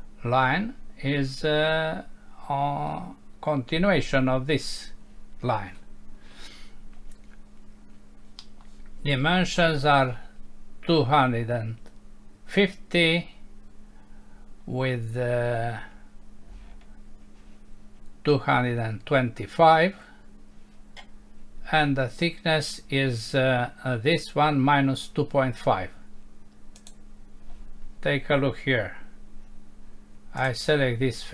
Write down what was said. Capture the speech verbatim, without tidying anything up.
line is uh, a continuation of this line. Dimensions are two hundred fifty with uh, two hundred twenty-five, and the thickness is uh, uh, this one minus two point five. Take a look here. I select this